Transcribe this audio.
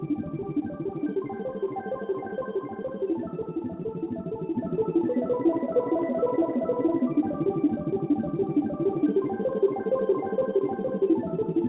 (no speech)